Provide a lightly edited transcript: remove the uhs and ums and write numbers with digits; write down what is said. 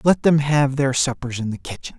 Let them have their suppers in the kitchen.